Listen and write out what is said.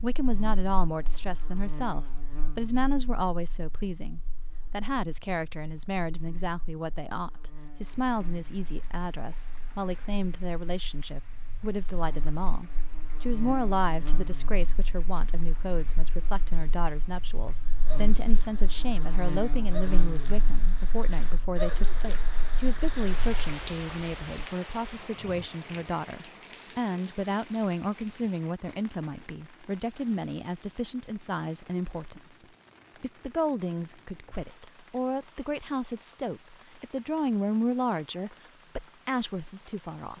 Wickham was not at all more distressed than herself, but his manners were always so pleasing. That had his character and his marriage been exactly what they ought, his smiles and his easy address, while he claimed their relationship, would have delighted them all. She was more alive to the disgrace which her want of new clothes must reflect in her daughter's nuptials, than to any sense of shame at her eloping and living with Wickham a fortnight before they took place. She was busily searching through the neighborhood for a proper situation for her daughter, and, without knowing or considering what their income might be, rejected many as deficient in size and importance. If the Goldings could quit it, or the great house at Stoke, if the drawing-room were larger, but Ashworth is too far off.